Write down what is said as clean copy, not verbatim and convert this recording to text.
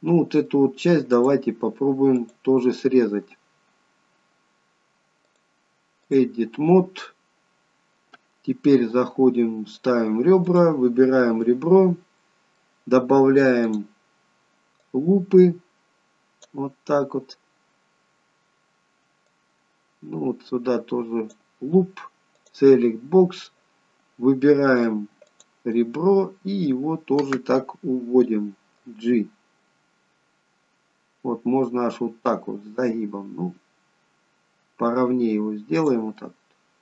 Ну, вот эту вот часть давайте попробуем тоже срезать. Edit Mode. Теперь заходим, ставим ребра, выбираем ребро, добавляем лупы. Вот так вот. Ну, вот сюда тоже луп, Select Box. Выбираем ребро и его тоже так уводим. G. Вот можно аж вот так вот с загибом. Ну, поровнее его сделаем вот так.